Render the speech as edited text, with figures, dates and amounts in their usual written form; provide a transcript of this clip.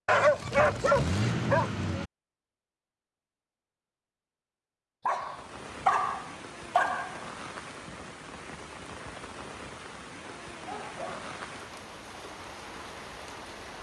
(no speech)